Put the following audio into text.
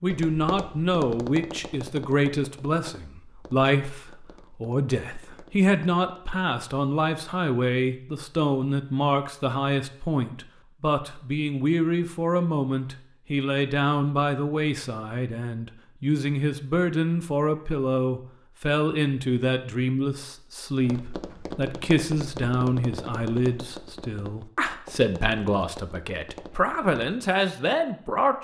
We do not know which is the greatest blessing, life or death. He had not passed on life's highway the stone that marks the highest point, but, being weary for a moment, he lay down by the wayside and, using his burden for a pillow, fell into that dreamless sleep that kisses down his eyelids still. "Said Pangloss to Paquette, "Providence has then brought